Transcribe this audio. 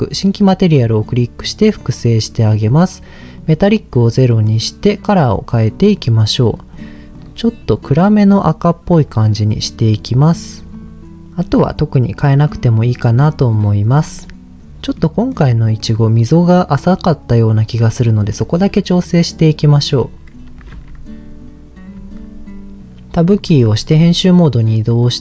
新規マテリアルをクリックして複製してあげます。メタリックを0にしてカラーを変えていきましょう。ちょっと暗めの赤っぽい感じにしていきます。あとは特に変えなくてもいいかなと思います。ちょっと今回のイチゴ溝が浅かったような気がするので、そこだけ調整していきましょう。タブキーを押して編集モードに移動し